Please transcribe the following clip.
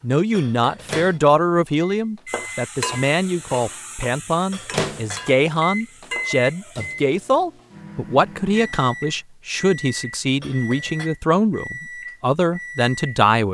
Know you not, fair daughter of Helium, that this man you call Panthon is Gahan, Jed of Gaethal? But what could he accomplish should he succeed in reaching the throne room, other than to die with